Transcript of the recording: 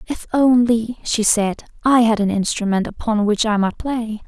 "If only," she said, "I had an instrument upon which I might play.